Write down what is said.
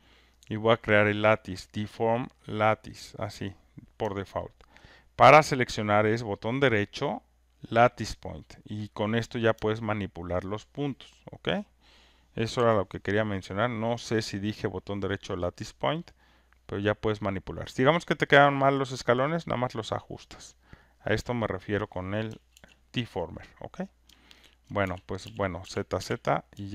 y voy a crear el látiz, deform látiz, así por default. Para seleccionar es botón derecho, lattice point, y con esto ya puedes manipular los puntos, ¿ok? Eso era lo que quería mencionar. No sé si dije botón derecho lattice point, pero ya puedes manipular. Digamos que te quedan mal los escalones, nada más los ajustas. A esto me refiero con el deformer, ¿ok? Bueno, pues bueno, ZZ y ya.